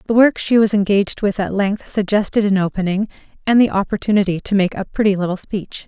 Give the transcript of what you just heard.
The work she was engaged with at length suggested an opening and the opportunity to make a pretty little speech.